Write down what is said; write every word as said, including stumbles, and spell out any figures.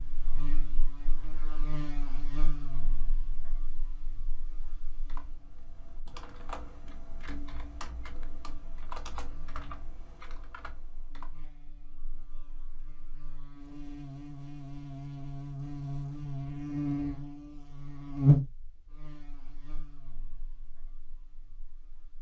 (no speech)